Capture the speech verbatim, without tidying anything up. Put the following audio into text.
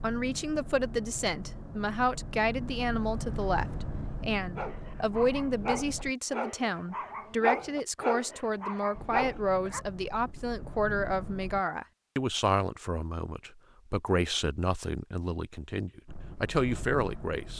On reaching the foot of the descent, Mahout guided the animal to the left, and, avoiding the busy streets of the town, directed its course toward the more quiet roads of the opulent quarter of Megara. He was silent for a moment, but Grace said nothing, and Lily continued. "I tell you fairly, Grace,